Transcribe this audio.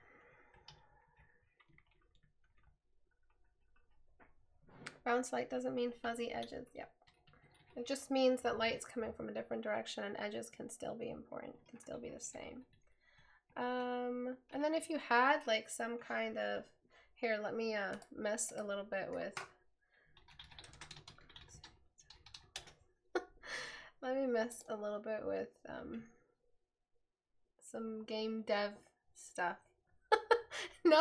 Bounce light doesn't mean fuzzy edges. Yep. It just means that light's coming from a different direction and edges can still be important, can still be the same. And then if you had like some kind of, here, let me mess a little bit with, let me mess a little bit with some game dev stuff.